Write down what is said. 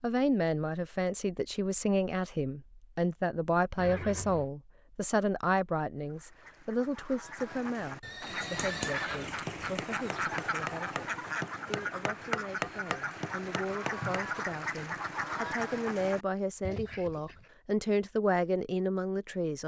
A vain man might have fancied that she was singing at him, and that the byplay of her soul, the sudden eye brightenings, the little twists of her mouth, the head gestures, were for his particular benefit. Being a roughly made plain, and the wall of the forest about him, had taken the mare by her sandy forelock and turned the waggon in among the trees